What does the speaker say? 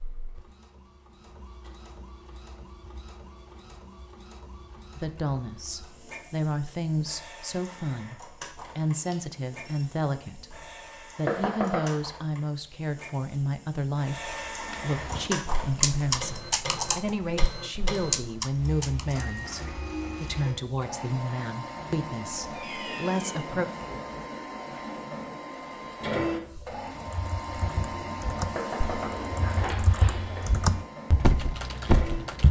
The dullness. There are things so fun and sensitive and delicate that even those I most cared for in my other life look cheap in comparison. At any rate, she will be when Newland marries. He turned towards the young man. Weakness. Less appropriate.